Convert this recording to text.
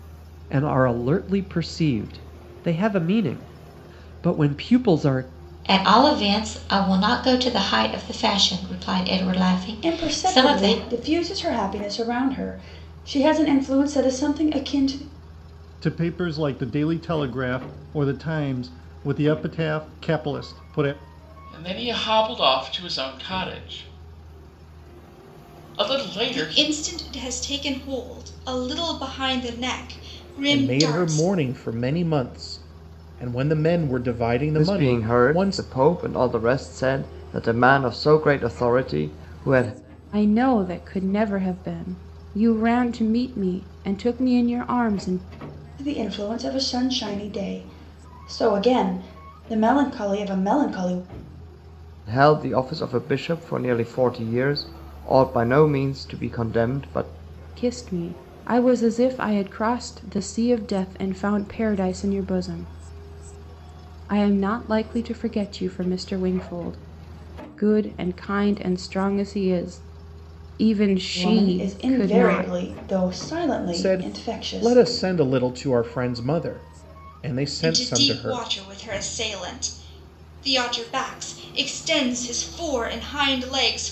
and are alertly perceived, they have a meaning. But when pupils are... At all events, I will not go to the height of the fashion, replied Edward, laughing. Imperceptibly diffuses her happiness around her. She has an influence that is something akin to papers like the Daily Telegraph or the Times, with the epitaph "Capitalist" put it. And then he hobbled off to his own cottage. A little later... The instant it has taken hold, a little behind the neck, and made her mourning for many months. And when the men were dividing the money... being heard, the Pope and all the rest said that a man of so great authority, who had... I know that could never have been. You ran to meet me, and took me in your arms, and... The influence of a sunshiny day. So again, the melancholy of a melancholy... Held the office of a bishop for nearly 40 years, ought by no means to be condemned, but... Kissed me. I was as if I had crossed the sea of death and found paradise in your bosom. I am not likely to forget you for Mr. Wingfold. Good and kind and strong as he is, even she is invariably, though silently, said, infectious. Let us send a little to our friend's mother. And they sent some to her. Into deep water with her assailant. The otter backs, extends his fore and hind legs